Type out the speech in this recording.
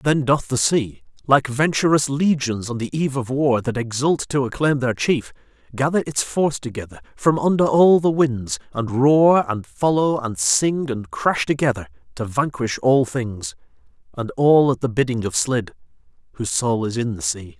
Then doth the sea, like venturous legions on the eve of war that exult to acclaim their chief, gather its force together from under all the winds, and roar and follow and sing and crash together to vanquish all things, and all at the bidding of Slid, whose soul is in the sea.